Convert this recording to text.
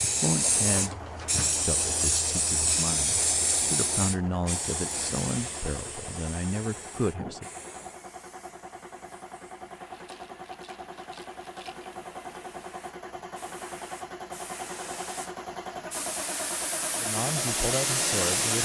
Won't add up this secret smile. Should have found her knowledge of it so unparalleled that I never could have said. He pulled out his sword.